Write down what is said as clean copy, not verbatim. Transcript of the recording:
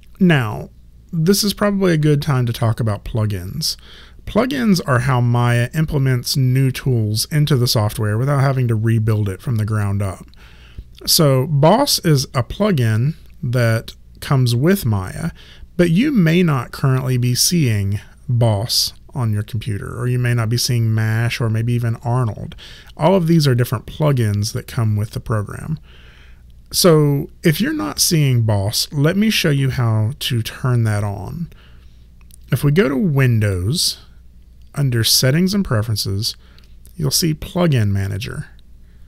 Now, this is probably a good time to talk about plugins. Plugins are how Maya implements new tools into the software without having to rebuild it from the ground up. So Boss is a plugin that comes with Maya, but you may not currently be seeing Boss on your computer, or you may not be seeing Mash, or maybe even Arnold. All of these are different plugins that come with the program. So if you're not seeing Boss, let me show you how to turn that on. If we go to Windows, under Settings and Preferences, you'll see Plugin Manager.